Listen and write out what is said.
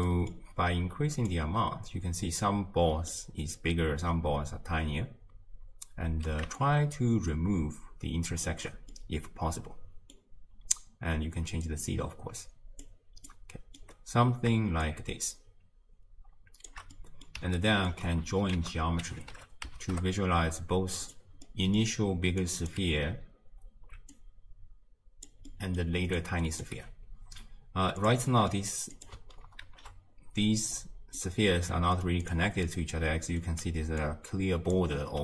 So by increasing the amount, you can see some balls is bigger, some balls are tinier, and try to remove the intersection if possible. And you can change the seed, of course. Okay, something like this. And then I can join geometry to visualize both initial bigger sphere and the later tiny sphere. Right now, these spheres are not really connected to each other. As you can see, there's a clear border